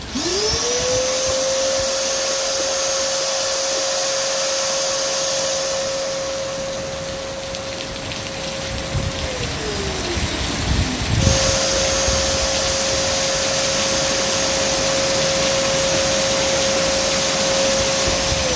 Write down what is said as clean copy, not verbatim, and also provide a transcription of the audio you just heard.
(no speech)